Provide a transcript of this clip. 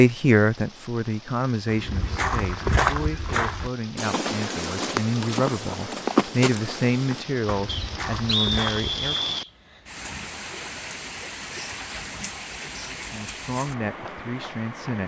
here that for the economization of space, a buoy for floating out anchor was an easy rubber ball made of the same material as an ordinary aircraft, and a strong net of 3 strands cement